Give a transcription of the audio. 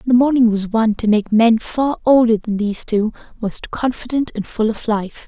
The morning was one to make men far older than these two most confident and full of life.